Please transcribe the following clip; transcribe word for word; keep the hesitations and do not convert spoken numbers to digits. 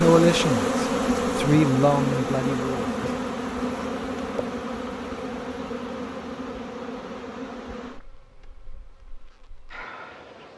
Coalitions, three long bloody wars.